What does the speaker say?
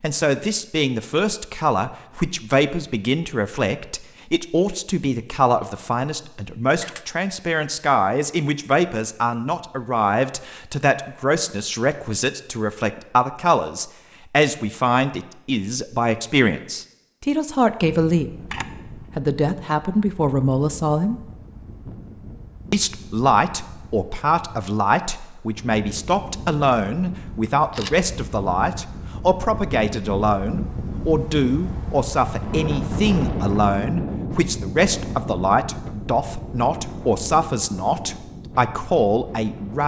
And so this being the first colour which vapours begin to reflect, it ought to be the colour of the finest and most transparent skies in which vapours are not arrived to that grossness requisite to reflect other colours, as we find it is by experience. Tito's heart gave a leap. Had the death happened before Romola saw him? This light, or part of light, which may be stopped alone without the rest of the light, or propagated alone, or do or suffer anything alone, which the rest of the light doth not or suffers not, I call a ray.